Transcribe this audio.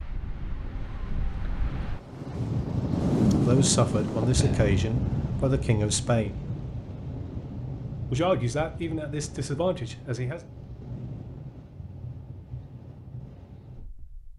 Those suffered on this occasion by the King of Spain. Which argues that, even at this disadvantage, as he has.